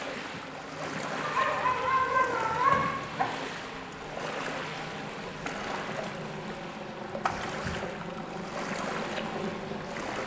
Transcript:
(no speech)